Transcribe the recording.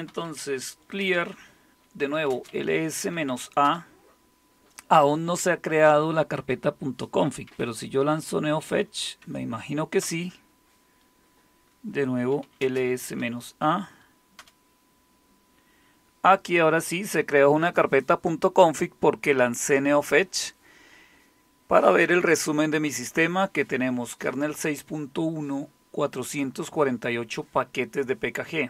Entonces clear, de nuevo ls-a, aún no se ha creado la carpeta .config, pero si yo lanzo neofetch, me imagino que sí. De nuevo ls-a. Aquí ahora sí se creó una carpeta .config porque lancé neofetch. Para ver el resumen de mi sistema, que tenemos kernel 6.1, 448 paquetes de PKG.